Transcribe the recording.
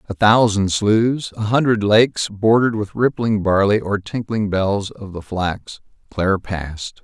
1,000 sloughs, 100 lakes bordered with rippling barley or tinkling bells of the flax. Clare passed.